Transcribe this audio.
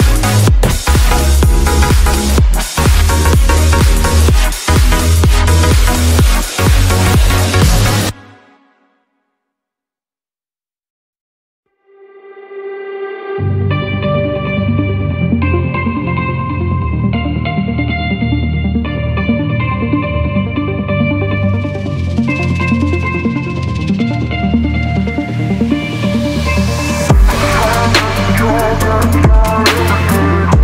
(no speech)